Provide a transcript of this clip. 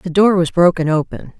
The door was broken open.